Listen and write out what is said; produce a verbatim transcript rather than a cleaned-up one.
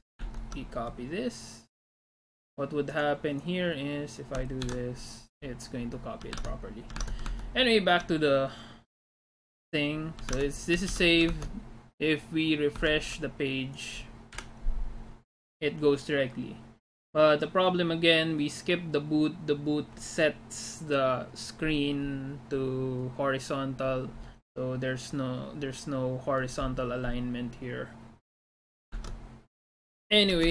We copy this. What would happen here is if I do this, it's going to copy it properly. Anyway, back to the thing. So it's, this is saved. If we refresh the page, it goes directly. But the problem again, we skip the boot. The boot sets the screen to horizontal, so there's no there's no horizontal alignment here. Anyway.